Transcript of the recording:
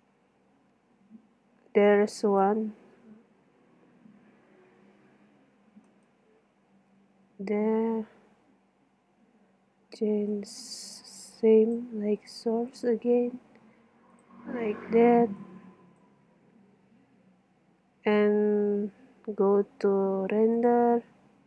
There's one. The change same like source again, like that, and go to render